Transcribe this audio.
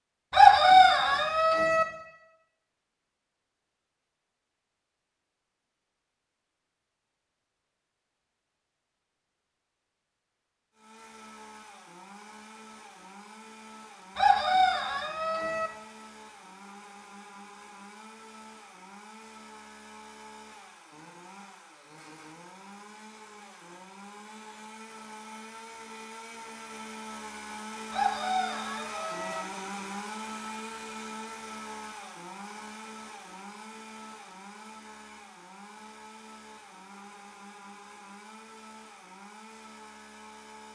(no speech)